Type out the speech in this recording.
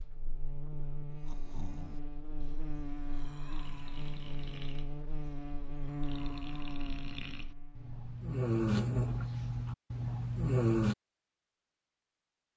(no speech)